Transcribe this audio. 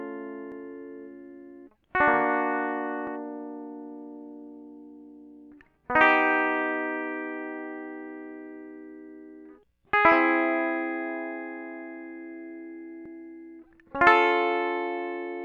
(no speech)